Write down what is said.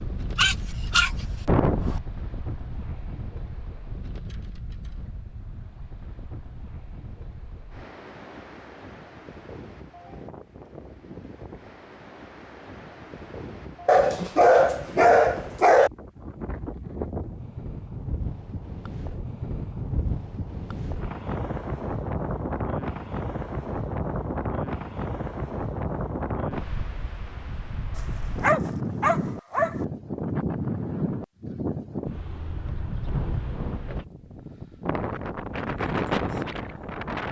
(no speech)